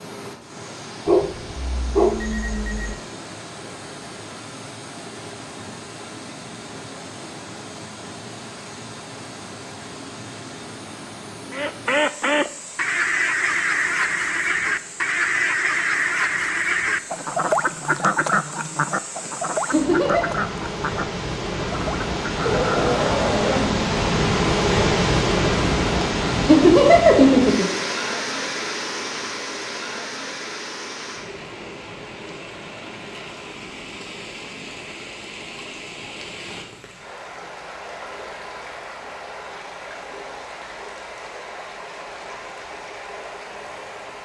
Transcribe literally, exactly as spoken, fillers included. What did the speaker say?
(no speech)